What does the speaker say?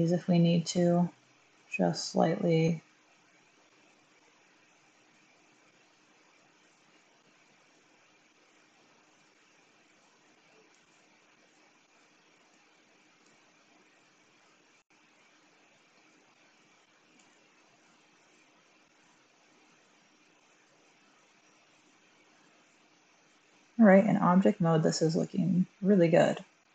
if we need to, just slightly. All right, in object mode, this is looking really good.